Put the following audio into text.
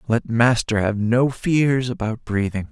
Let Master have no fears about breathing.